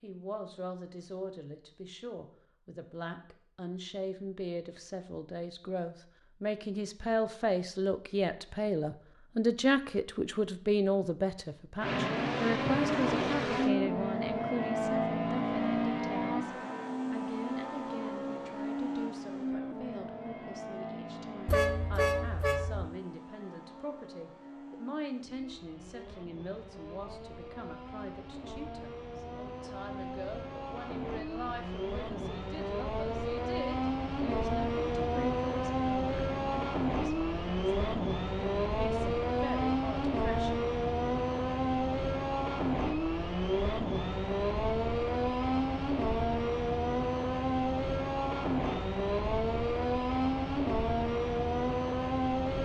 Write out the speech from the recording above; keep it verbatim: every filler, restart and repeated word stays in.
He was rather disorderly, to be sure, with a black, unshaven beard of several days' growth, making his pale face look yet paler, and a jacket which would have been all the better for patching. The request was a complicated one, including several definite details. Again and again he tried to do so, but failed hopelessly each time. I have some independent property, but my intention in settling in Milton was to become a private tutor. It was a long time ago, but when you were in life and with us, he did love us, he did. There was no need to pray for his help. He said very hard depression.